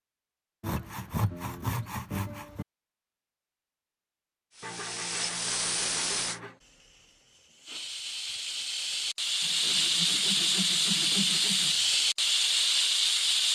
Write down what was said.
(no speech)